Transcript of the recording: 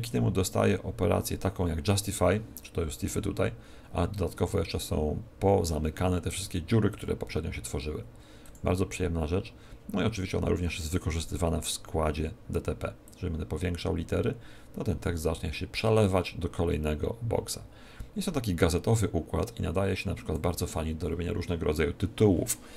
Dzięki temu dostaję operację taką jak Justify, czy to jest ify tutaj, a dodatkowo jeszcze są pozamykane te wszystkie dziury, które poprzednio się tworzyły. Bardzo przyjemna rzecz. No i oczywiście ona również jest wykorzystywana w składzie DTP. Jeżeli będę powiększał litery, to ten tekst zacznie się przelewać do kolejnego boksa. Jest to taki gazetowy układ i nadaje się na przykład bardzo fajnie do robienia różnego rodzaju tytułów.